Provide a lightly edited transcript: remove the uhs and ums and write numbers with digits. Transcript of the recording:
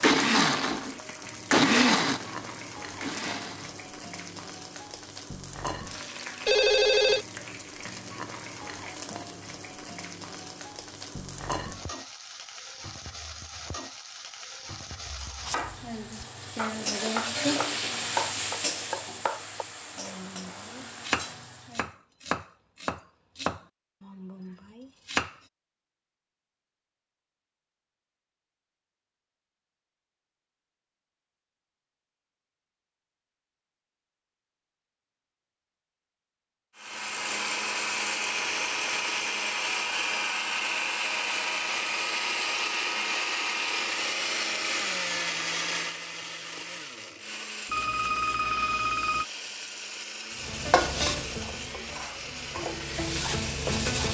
(no speech)